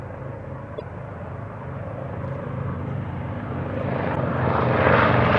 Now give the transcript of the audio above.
(no speech)